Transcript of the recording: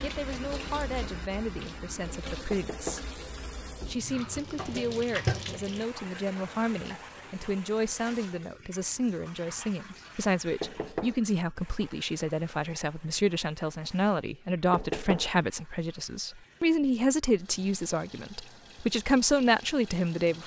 Yet there was no hard edge of vanity in her sense of her prettiness. She seemed simply to be aware of it as a note in the general harmony, and to enjoy sounding the note as a singer enjoys singing. Besides which, you can see how completely she's identified herself with Monsieur de Chantel's nationality and adopted French habits and prejudices. The reason he hesitated to use this argument, which had come so naturally to him the day before,